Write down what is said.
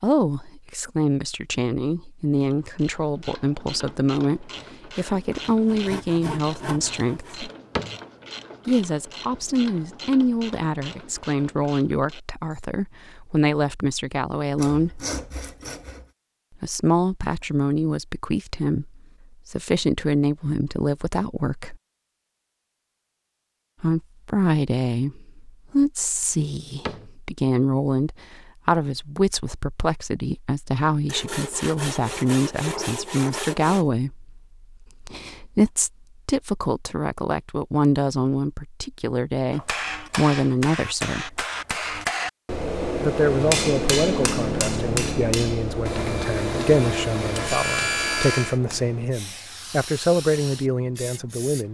"Oh," exclaimed Mr. Channing, in the uncontrollable impulse of the moment, "if I could only regain health and strength." "He is as obstinate as any old adder," exclaimed Roland Yorke to Arthur, when they left Mr. Galloway alone. A small patrimony was bequeathed him, sufficient to enable him to live without work. On Friday, let's see, began Roland, out of his wits with perplexity as to how he should conceal his afternoon's absence from Mr. Galloway. It's difficult to recollect what one does on one particular day more than another, sir. But there was also a political contest in which the Ionians went to contend, again as shown in the following, taken from the same hymn. After celebrating the Delian dance of the women,